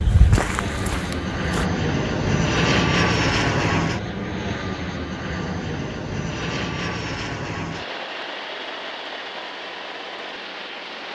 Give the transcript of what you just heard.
(no speech)